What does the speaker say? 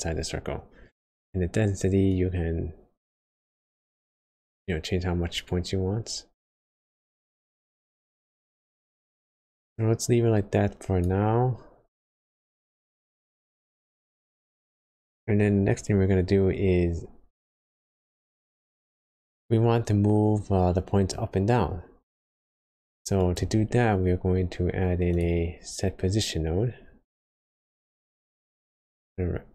inside the circle. And the density, you can change how much points you want. So let's leave it like that for now. And then the next thing we're going to do is we want to move the points up and down. So to do that, we are going to add in a set position node.